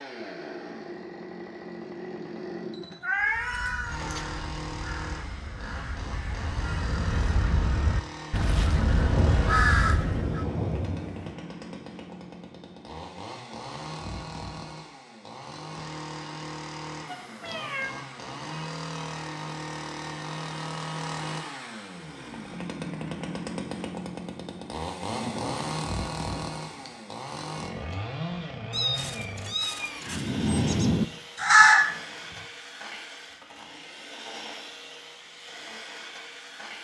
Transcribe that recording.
(no speech)